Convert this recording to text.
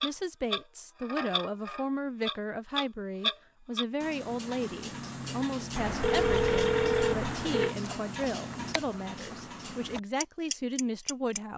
Mrs. Bates, the widow of a former vicar of Highbury, was a very old lady, almost past everything but tea and quadrille, little matters, which exactly suited Mr. Woodhouse.